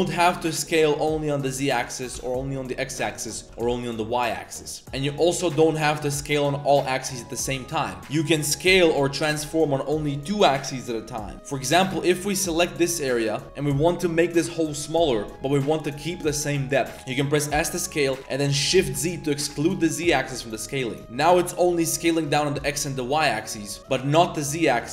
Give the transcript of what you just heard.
don't have to scale only on the Z-axis or only on the X-axis or only on the Y-axis. And you also don't have to scale on all axes at the same time. You can scale or transform on only 2 axes at a time. For example, if we select this area and we want to make this hole smaller, but we want to keep the same depth, you can press S to scale and then Shift Z to exclude the Z-axis from the scaling. Now it's only scaling down on the X and the Y axes, but not the Z-axis.